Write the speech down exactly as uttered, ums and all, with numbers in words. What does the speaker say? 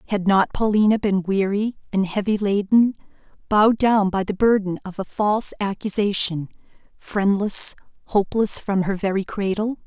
Had not Paulina been weary and heavy-laden, bowed down by the burden of a false accusation, friendless, hopeless from her very cradle?